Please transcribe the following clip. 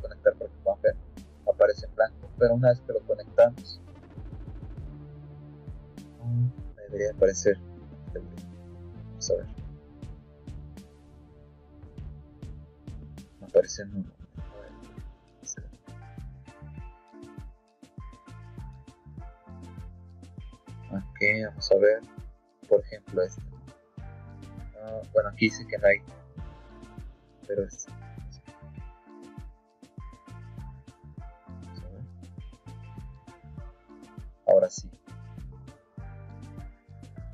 conectar porque puedan ver, aparece en blanco, pero una vez que lo conectamos debería aparecer. Vamos a ver, aparece en uno. Ok, vamos a ver, por ejemplo este. Bueno, aquí dice que no hay, pero este. Vamos a ver. Ahora sí.